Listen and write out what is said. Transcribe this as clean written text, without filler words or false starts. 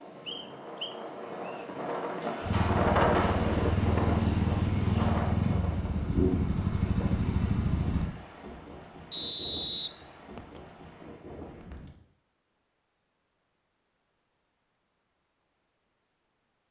(no speech)